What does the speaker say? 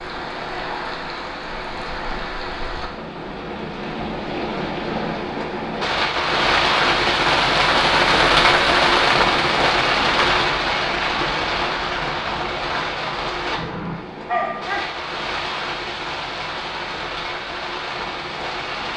(no speech)